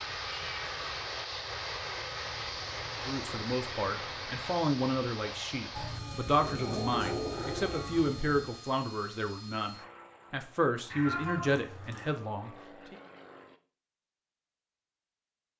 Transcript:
brutes for the most part, and following one another like sheep, but doctors of the mind, except a few empirical flounderers there were none. At first, he was energetic and headlong,